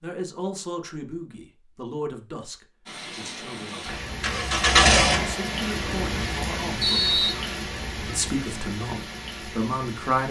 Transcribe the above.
There is also Tribugi, the Lord of Dusk, his children of It speaketh to none. The man cried